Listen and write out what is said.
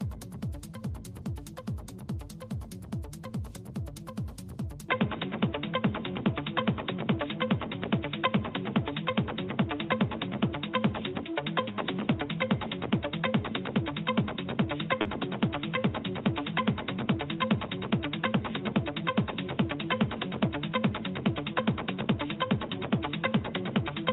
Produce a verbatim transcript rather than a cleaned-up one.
(no speech)